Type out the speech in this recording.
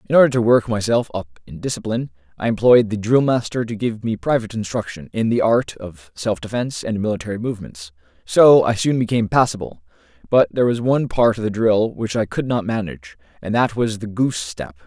In order to work myself up in discipline, I employed the drill master to give me private instruction in the art of self-defense and military movements. So I soon became passable. But there was one part of the drill which I could not manage, and that was the goose step,